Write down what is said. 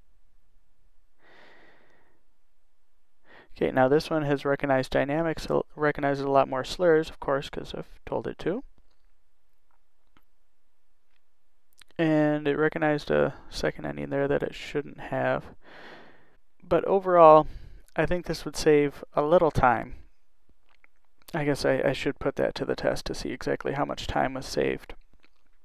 Okay, now this one has recognized dynamics, so it recognizes a lot more slurs, of course, because I've told it to. And it recognized a second ending there that it shouldn't have. But overall, I think this would save a little time. I guess I should put that to the test to see exactly how much time was saved.